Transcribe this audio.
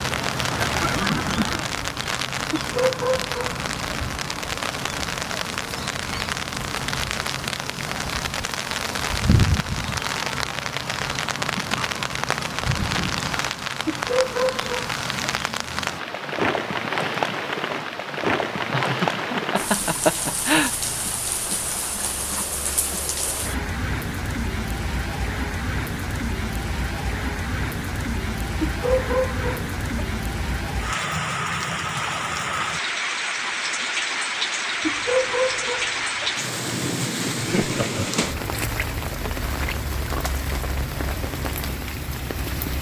(no speech)